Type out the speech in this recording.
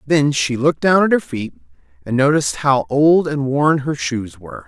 Then she looked down at her feet and noticed how old and worn her shoes were.